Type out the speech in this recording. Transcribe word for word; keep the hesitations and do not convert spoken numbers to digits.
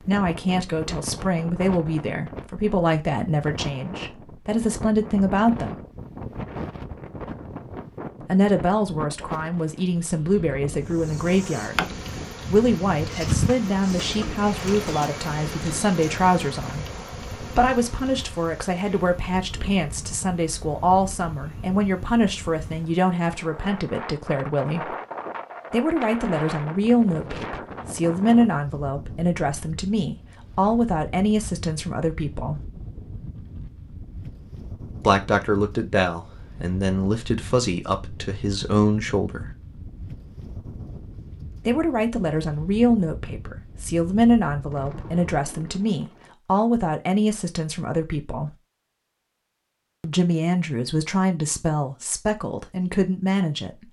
Now I can't go till spring, but they will be there, for people like that never change. That is the splendid thing about them. Annetta Bell's worst crime was eating some blueberries that grew in the graveyard. Willie White had slid down the sheep house roof a lot of times with his Sunday trousers on. But I was punished for it because I had to wear patched pants to Sunday school all summer, and when you're punished for a thing, you don't have to repent of it, declared Willie. They were to write the letters on real notepaper, seal them in an envelope, and address them to me, all without any assistance from other people. Black Doctor looked at Dal, and then lifted Fuzzy up to his own shoulder. They were to write the letters on real notepaper, seal them in an envelope, and address them to me, all without any assistance from other people. Jimmy Andrews was trying to spell speckled and couldn't manage it.